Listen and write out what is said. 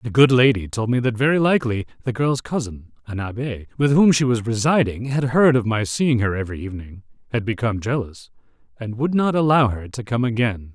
The good lady told me that very likely the girl's cousin, an abbé, with whom she was residing, had heard of my seeing her every evening, had become jealous, and would not allow her to come again.